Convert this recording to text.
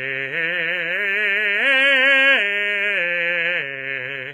(no speech)